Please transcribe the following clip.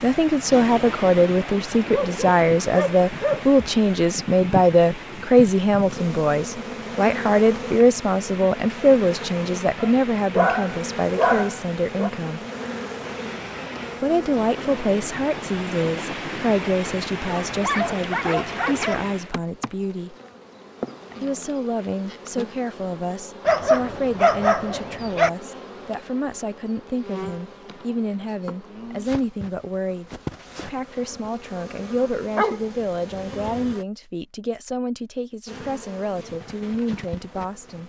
Nothing could so have accorded with their secret desires as the fool changes made by the crazy Hamilton boys, light-hearted, irresponsible, and frivolous changes that could never have been compassed by the Carey's slender income. "What a delightful place Heartsease is!" cried Grace as she paused just inside the gate to feast her eyes upon its beauty. "He was so loving, so careful of us, so afraid that anything should trouble us, that for months I couldn't think of him, even in heaven, as anything but worried." She packed her small trunk, and Gilbert ran to the village on glad and winged feet to get someone to take his depressing relative to the noon train to Boston.